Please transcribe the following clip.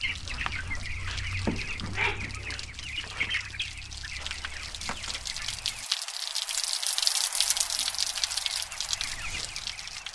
(no speech)